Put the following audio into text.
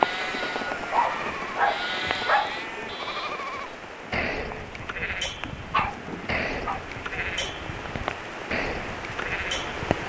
(no speech)